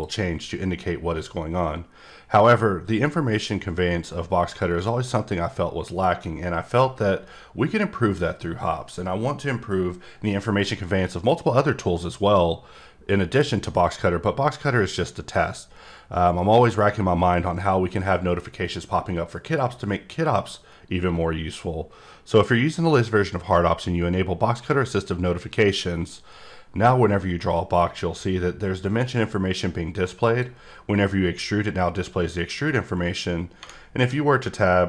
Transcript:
change to indicate what is going on. However, the information conveyance of Boxcutter is always something I felt was lacking, and I felt that we can improve that through Hops. And I want to improve the information conveyance of multiple other tools as well, in addition to Boxcutter, but Boxcutter is just a test. I'm always racking my mind on how we can have notifications popping up for KitOps to make KitOps even more useful. So if you're using the latest version of HardOps and you enable Boxcutter Assistive Notifications, now whenever you draw a box, you'll see that there's dimension information being displayed. Whenever you extrude, it now displays the extrude information. And if you were to tab